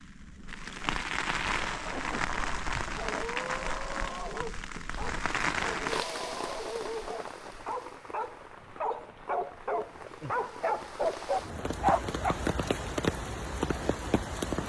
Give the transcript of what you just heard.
(no speech)